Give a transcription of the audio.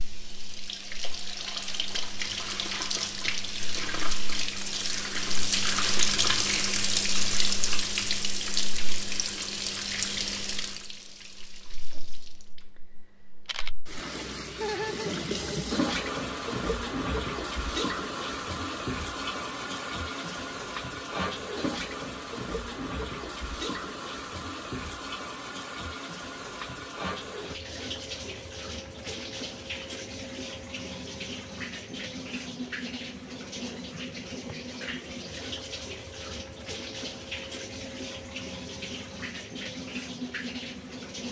(no speech)